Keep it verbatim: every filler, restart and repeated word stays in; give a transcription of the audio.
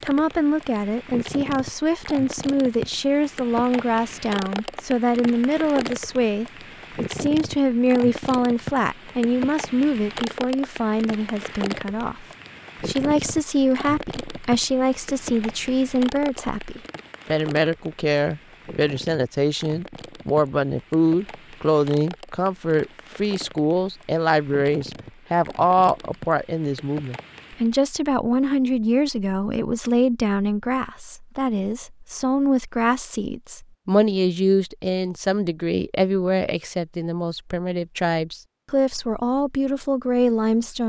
Come up and look at it and see how swift and smooth it shears the long grass down, so that in the middle of the swathe it seems to have merely fallen flat, and you must move it before you find that it has been cut off. She likes to see you happy, as she likes to see the trees and birds happy. Better medical care, better sanitation, more abundant food, clothing, comfort, free schools, and libraries have all a part in this movement. And just about one hundred years ago, it was laid down in grass, that is, sown with grass seeds. Money is used in some degree everywhere except in the most primitive tribes. Cliffs were all beautiful gray limestone